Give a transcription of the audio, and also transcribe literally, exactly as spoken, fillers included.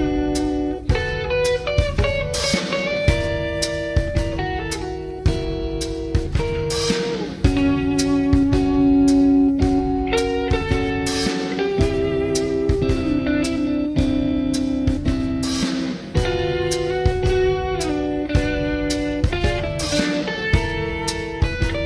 (no speech)